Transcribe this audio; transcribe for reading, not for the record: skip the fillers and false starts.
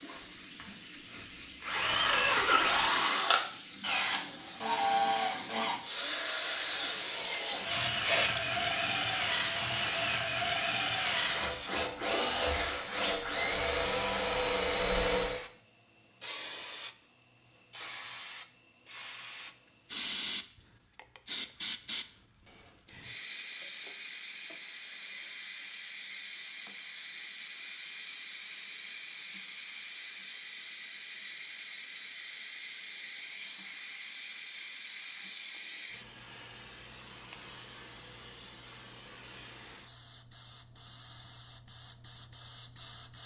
(no speech)